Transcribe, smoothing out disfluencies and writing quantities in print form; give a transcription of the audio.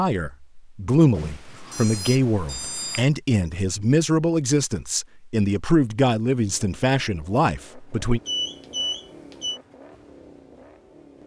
retire gloomily from the gay world and end his miserable existence in the approved Guy Livingston fashion of life between